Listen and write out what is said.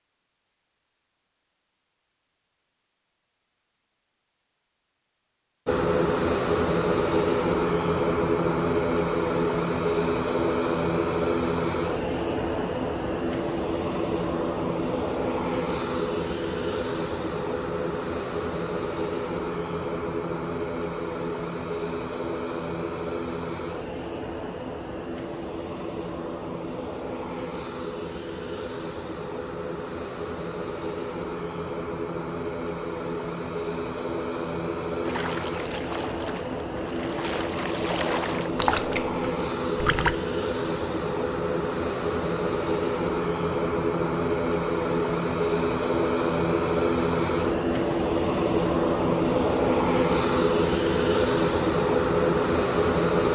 (no speech)